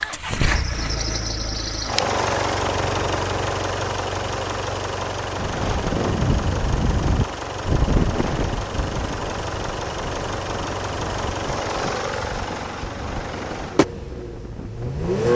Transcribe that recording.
(no speech)